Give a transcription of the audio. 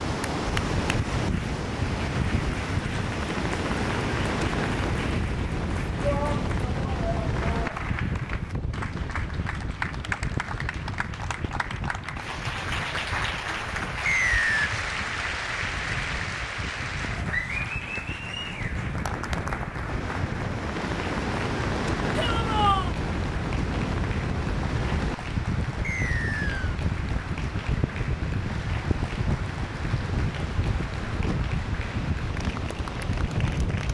(no speech)